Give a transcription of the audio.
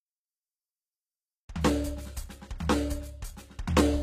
(no speech)